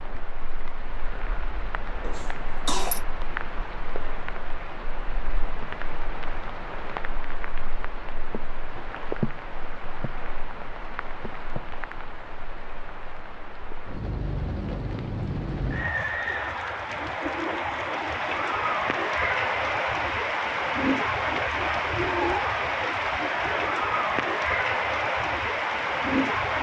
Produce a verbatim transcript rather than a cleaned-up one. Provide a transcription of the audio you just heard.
(no speech)